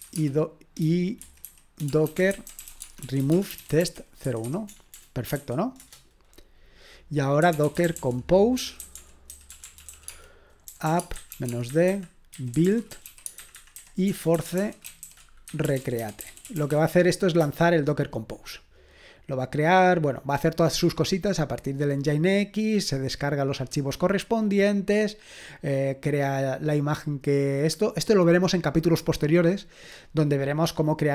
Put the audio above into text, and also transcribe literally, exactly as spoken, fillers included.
y, do, y docker remove test cero uno. Perfecto, ¿no? Y ahora docker compose app-d build y force recreate. Lo que va a hacer esto es lanzar el docker compose. Lo va a crear, bueno, va a hacer todas sus cositas a partir del Nginx, se descarga los archivos correspondientes, eh, crea la imagen que... Esto, esto lo veremos en capítulos posteriores, donde veremos cómo crear